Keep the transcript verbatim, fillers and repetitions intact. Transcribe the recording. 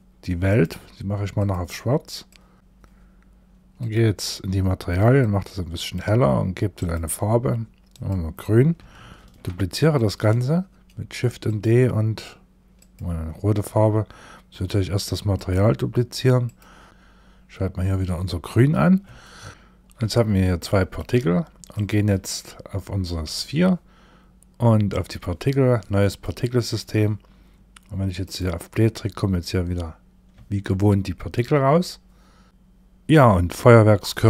die Welt. Die mache ich mal noch auf schwarz. Und gehe jetzt in die Materialien, mache das ein bisschen heller und gebe dann eine Farbe. Machen wir grün. Dupliziere das Ganze mit Shift und D und eine rote Farbe. Muss natürlich erst das Material duplizieren. Schalten wir hier wieder unser Grün an. Jetzt haben wir hier zwei Partikel und gehen jetzt auf unsere Sphere und auf die Partikel, neues Partikelsystem. Und wenn ich jetzt hier auf Play drücke, kommen jetzt hier wieder wie gewohnt die Partikel raus. Ja, und Feuerwerkskörper